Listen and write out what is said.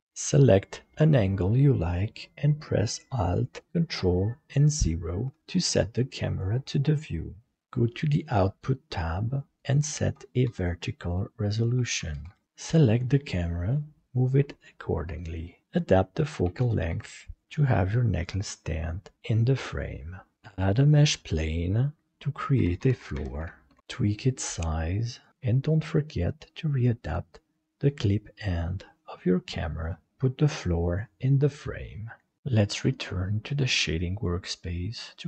Select an angle you like and press Alt, Ctrl and 0 to set the camera to the view. Go to the Output tab and set a vertical resolution. Select the camera, move it accordingly. Adapt the focal length to have your necklace stand in the frame. Add a mesh plane to create a floor. Tweak its size and don't forget to readapt the clip end of your camera. Put the floor in the frame. Let's return to the shading workspace to